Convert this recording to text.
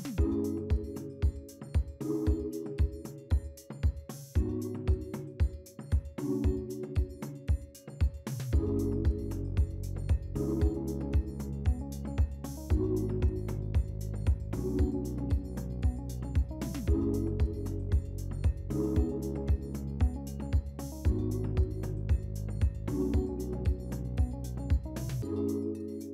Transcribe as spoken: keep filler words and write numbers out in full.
(no speech)